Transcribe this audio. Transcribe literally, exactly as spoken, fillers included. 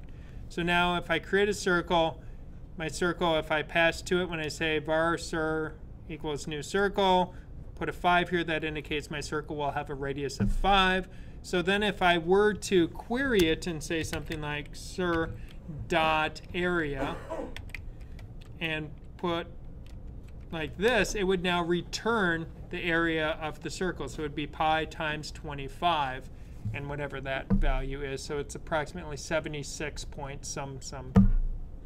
So now if I create a circle, my circle, if I pass to it when I say var cir equals new circle, put a five here, that indicates my circle will have a radius of five. So then if I were to query it and say something like cir dot area and put like this, it would now return the area of the circle. So it would be pi times twenty-five and whatever that value is. So it's approximately seventy-six point some some